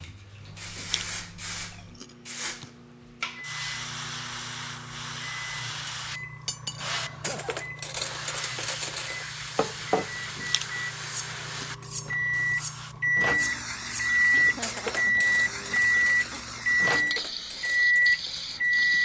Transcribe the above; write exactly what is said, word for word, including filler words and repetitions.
(no speech)